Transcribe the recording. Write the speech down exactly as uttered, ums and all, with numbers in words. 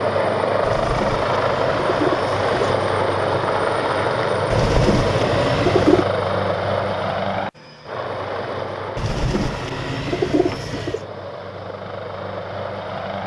(no speech)